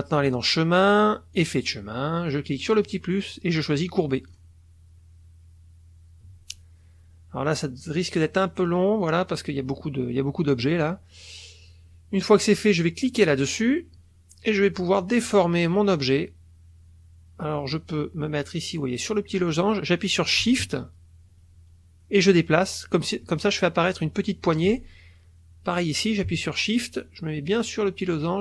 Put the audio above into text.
maintenant aller dans chemin, effet de chemin, je clique sur le petit plus et je choisis courber. Alors là, ça risque d'être un peu long, voilà, parce qu'il y a beaucoup d'objets là. Une fois que c'est fait, je vais cliquer là-dessus et je vais pouvoir déformer mon objet. Alors je peux me mettre ici, vous voyez, sur le petit losange, j'appuie sur Shift et je déplace, comme ça je fais apparaître une petite poignée. Pareil ici, j'appuie sur Shift, je me mets bien sur le petit losange.